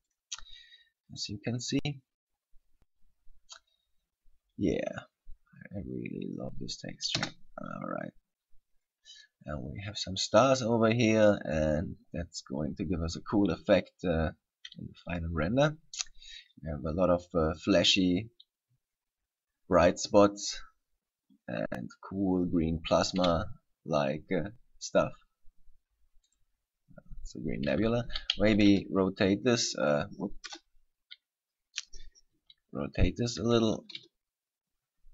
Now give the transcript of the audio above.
as you can see. Yeah, I really love this texture. Alright, and we have some stars over here, and that's going to give us a cool effect in the final render. We have a lot of flashy bright spots and cool green plasma like stuff. It's a green nebula. Maybe rotate this rotate this a little.